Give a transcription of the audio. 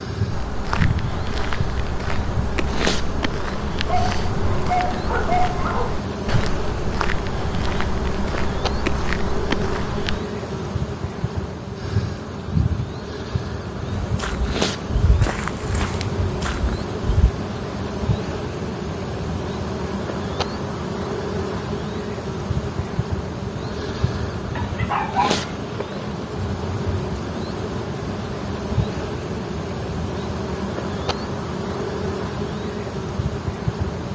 (no speech)